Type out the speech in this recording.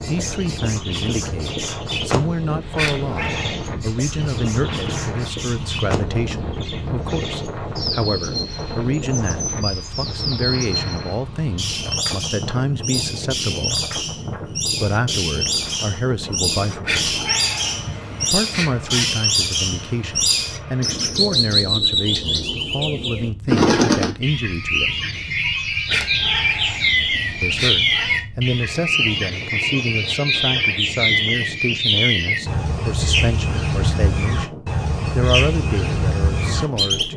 These three factors indicate, somewhere not far along, a region of inertness for this Earth's gravitation, of course. However, a region that, by the flux and variation of all things, must at times be susceptible. But afterward, our heresy will bifurcate. Apart from our three factors of indication, an extraordinary observation is the fall of living things without injury to them. This Earth, and the necessity then of conceiving of some factor besides mere stationariness, or suspension, or stagnation. There are other data that are similar to